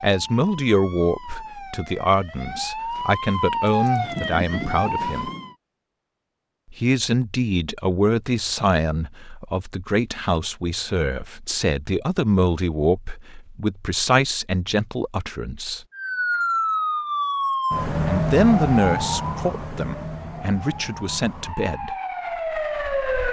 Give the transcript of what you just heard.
As Moldier warp to the Ardens, I can but own that I am proud of him. He is indeed a worthy scion of the great house we serve, said the other Moldiewarp with precise and gentle utterance. And then the nurse caught them, and Richard was sent to bed.